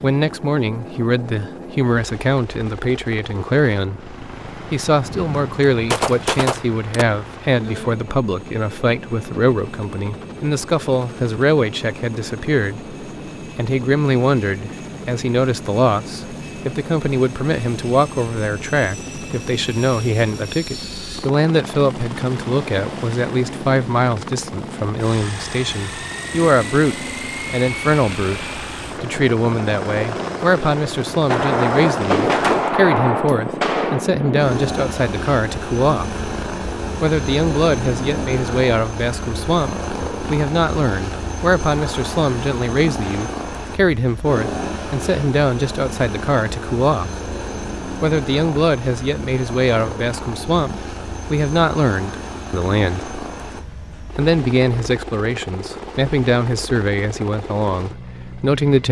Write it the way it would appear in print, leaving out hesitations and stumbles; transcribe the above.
When next morning he read the humorous account in the Patriot and Clarion, he saw still more clearly what chance he would have had before the public in a fight with the railroad company. In the scuffle, his railway check had disappeared, and he grimly wondered, as he noticed the loss, if the company would permit him to walk over their track if they should know he hadn't a ticket. The land that Philip had come to look at was at least 5 miles distant from Ilion Station. "You are a brute, an infernal brute, to treat a woman that way." Whereupon Mr. Slum gently raised the youth, carried him forth, and set him down just outside the car to cool off. Whether the young blood has yet made his way out of Bascom Swamp, we have not learned. Whereupon Mr. Slum gently raised the youth, carried him forth, and set him down just outside the car to cool off. Whether the young blood has yet made his way out of Bascom Swamp, we have not learned. The land. And then began his explorations, mapping down his survey as he went along, noting the